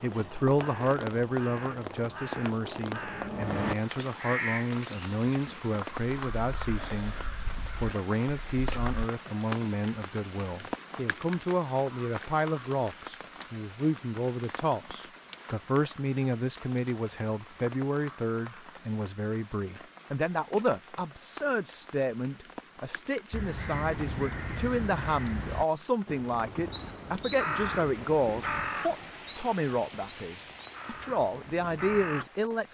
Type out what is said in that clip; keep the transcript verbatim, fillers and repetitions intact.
It would thrill the heart of every lover of justice and mercy, and would answer the heart longings of millions who have prayed without ceasing for the reign of peace on earth among men of good will. He had come to a halt near a pile of rocks, and he was looking over the tops. The first meeting of this committee was held February third and was very brief. And then that other absurd statement, a stitch in the side is worth two in the hand, or something like it. I forget just how it goes. What Tommy rot that is. After all, the idea is ill